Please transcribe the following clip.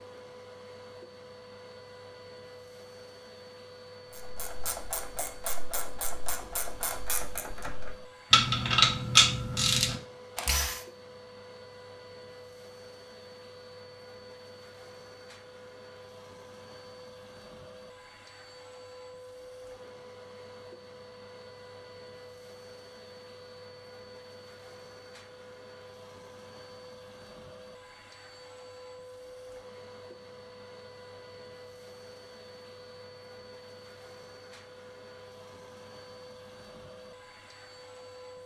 (no speech)